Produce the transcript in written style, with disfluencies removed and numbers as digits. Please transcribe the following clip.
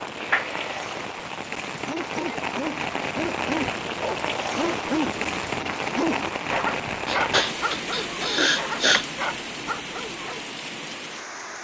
(no speech)